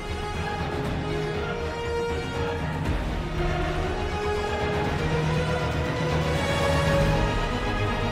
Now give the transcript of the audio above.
(no speech)